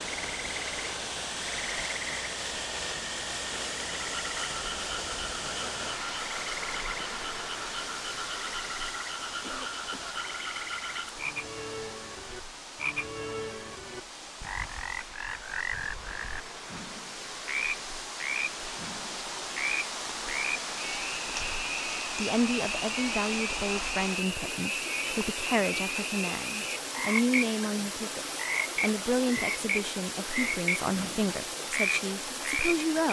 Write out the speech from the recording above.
The envy of every valued old friend in Britain, with a carriage at her command, a new name on her ticket, and a brilliant exhibition of hoop rings on her finger, said she, "Suppose you go."